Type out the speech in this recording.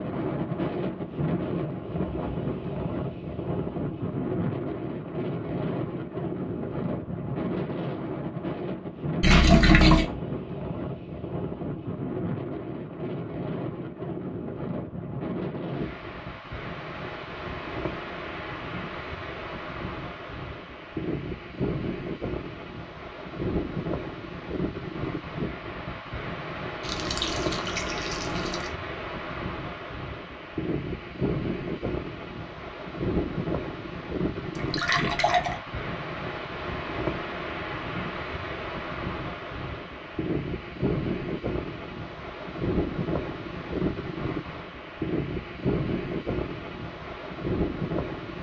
(no speech)